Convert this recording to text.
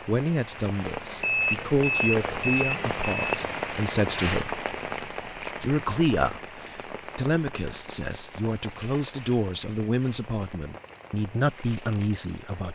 When he had done this, he called Euryclea apart and said to her, "Euryclea, Telemachus says you are to close the doors of the women's apartment. You need not be uneasy about